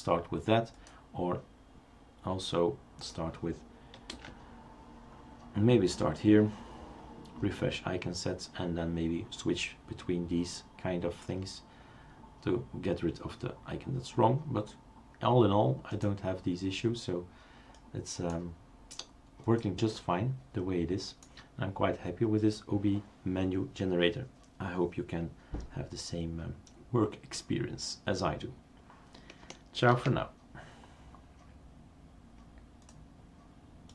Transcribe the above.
start with that, or also start with, maybe start here, refresh icon sets, and then maybe switch between these kind of things to get rid of the icon that's wrong. But all in all, I don't have these issues, so it's working just fine the way it is. I'm quite happy with this OBI menu generator. I hope you can have the same work experience as I do. Ciao for now.